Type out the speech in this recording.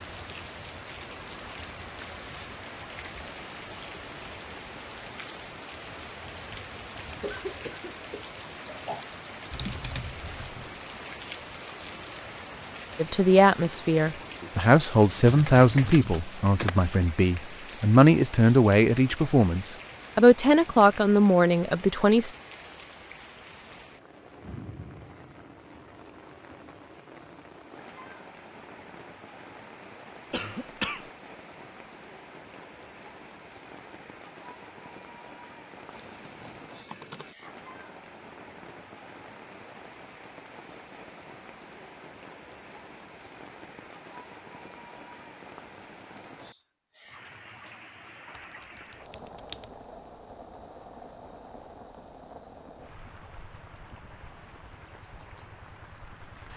To the atmosphere. The house holds 7,000 people, answered my friend B, and money is turned away at each performance. About 10 o'clock on the morning of the 20th.